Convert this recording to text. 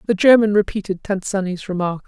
The German repeated Tanzani's remark.